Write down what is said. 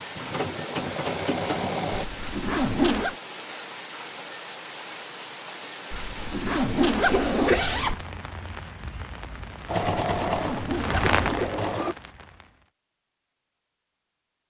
(no speech)